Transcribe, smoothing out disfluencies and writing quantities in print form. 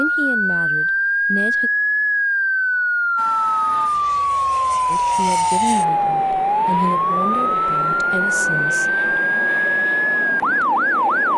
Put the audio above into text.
When he had married, Ned had given me up, and he had wandered about ever since.